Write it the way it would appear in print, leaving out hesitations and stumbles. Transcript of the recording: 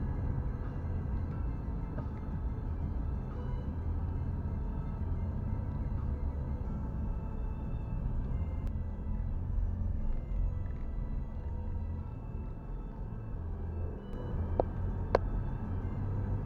(no speech)